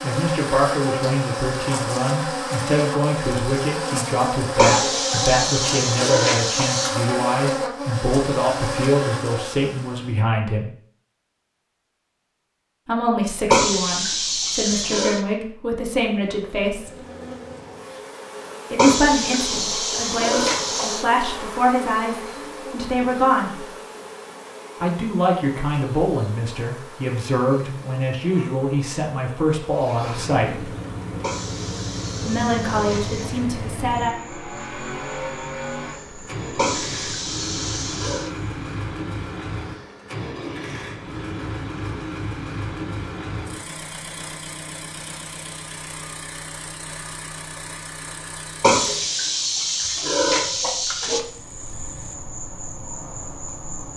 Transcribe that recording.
As Mr. Barker was running the 13th run, instead of going to his wicket, he dropped his bat which he had never had a chance to utilize, and bolted off the field as though Satan was behind him. "I'm only 61, said Mr. Grimwig, with the same rigid face. It was but an instant, a glance, a flash before his eyes, and they were gone. "I do like your kind of bowling, mister," he observed, when as usual he sent my first ball out of sight. The melancholy which had seemed to have sat up.